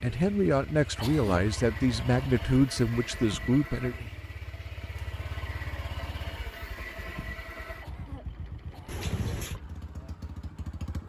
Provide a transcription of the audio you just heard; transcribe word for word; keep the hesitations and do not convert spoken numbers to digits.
And Henriot next realized that these magnitudes in which this group entered...